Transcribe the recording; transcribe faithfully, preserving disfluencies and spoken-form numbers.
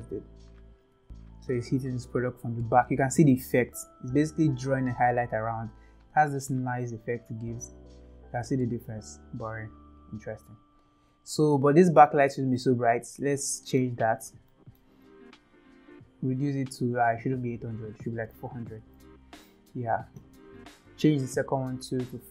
selected. So it's hitting this product from the back. You can see the effect. It's basically drawing a highlight around. It has this nice effect it gives. You can see the difference. Boring. Interesting. So, but this backlight shouldn't be so bright. Let's change that. Reduce it to, uh, it shouldn't be eight hundred. It should be like four hundred. Yeah. Change the second one to, to